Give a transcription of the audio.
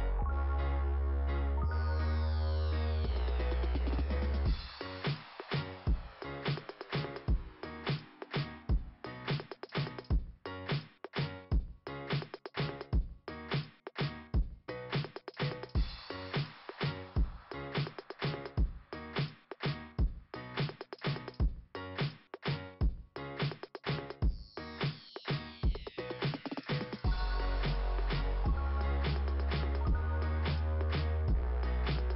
(no speech)